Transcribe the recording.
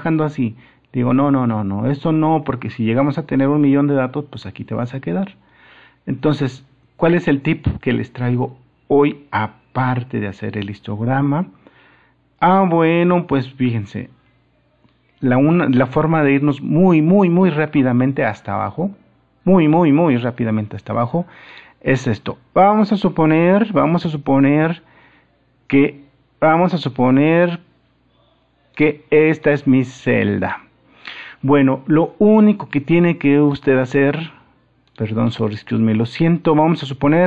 así. Digo, no, eso no, porque si llegamos a tener 1 millón de datos, pues aquí te vas a quedar. Entonces, ¿cuál es el tip que les traigo hoy, aparte de hacer el histograma? Bueno, pues fíjense, la forma de irnos muy rápidamente hasta abajo, muy rápidamente hasta abajo, es esto. Vamos a suponer que esta es mi celda. Bueno, lo único que tiene que usted hacer, perdón, sorry, excuse me, lo siento, vamos a suponer